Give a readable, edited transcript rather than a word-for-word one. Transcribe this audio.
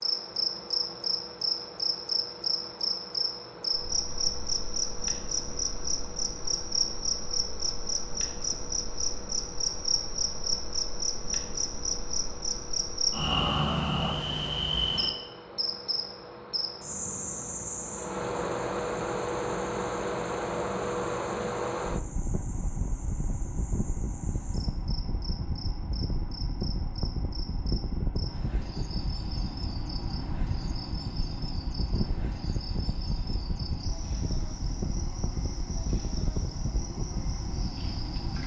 (no speech)